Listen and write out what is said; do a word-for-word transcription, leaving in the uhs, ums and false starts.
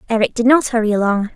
Eric did not hurry along.